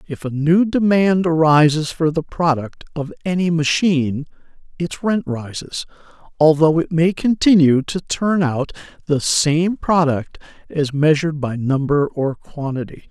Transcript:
If a new demand arises for the product of any machine, its rent rises, although it may continue to turn out the same product as measured by number or quantity.